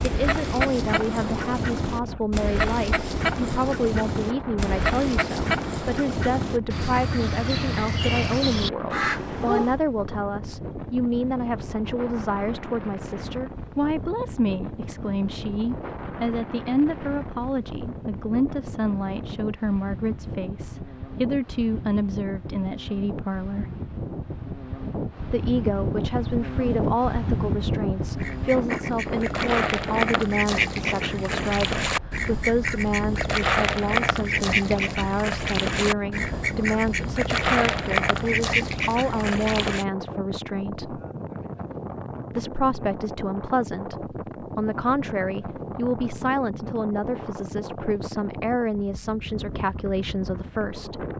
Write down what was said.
It isn't only that we have the happiest possible married life, you probably won't believe me when I tell you so, but his death would deprive me of everything else that I own in the world. Or another will tell us, you mean that I have sensual desires toward my sister? Why, bless me, exclaimed she, as at the end of her apology a glint of sunlight showed her Margaret's face, hitherto unobserved in that shady parlor. The ego, which has been freed of all ethical restraints, feels itself in accord with all the demands of the sexual striving, with those demands which have long since been condemned by our aesthetic rearing, demands of such a character that they resist all our moral demands for restraint. This prospect is too unpleasant. On the contrary, you will be silent until another physicist proves some error in the assumptions or calculations of the first.